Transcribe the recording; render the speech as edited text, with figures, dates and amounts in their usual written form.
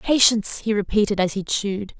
"Patience," he repeated as he chewed.